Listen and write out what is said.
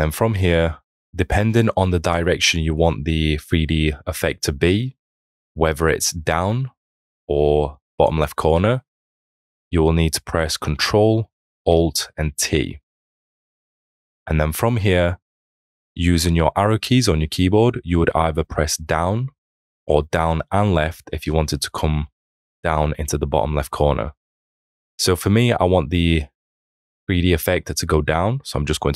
And from here, depending on the direction you want the 3D effect to be, whether it's down or bottom left corner, you will need to press Ctrl, Alt, and T. And then from here, using your arrow keys on your keyboard, you would either press down or down and left if you wanted to come down into the bottom left corner. So for me, I want the 3D effect to go down. So I'm just going